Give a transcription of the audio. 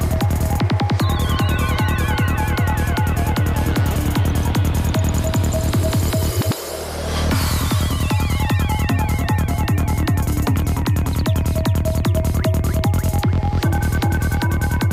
(no speech)